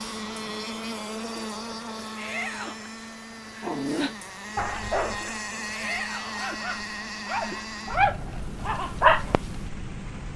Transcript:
(no speech)